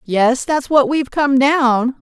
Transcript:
Yes, that's what we've come down.